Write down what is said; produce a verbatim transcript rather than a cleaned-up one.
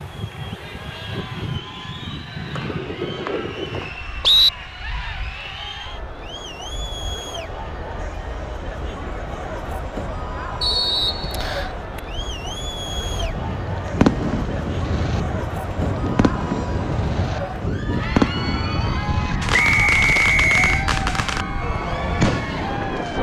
(no speech)